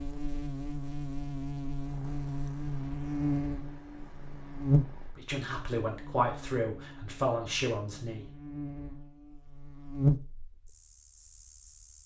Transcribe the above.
But John happily went quite through and fell on Chiron's knee.